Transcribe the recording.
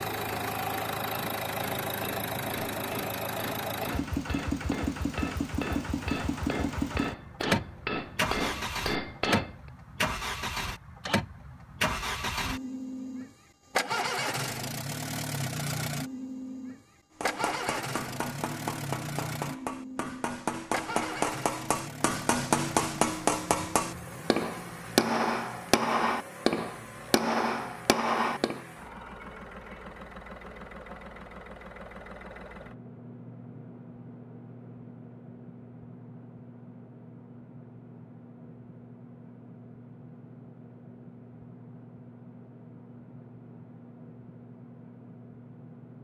(no speech)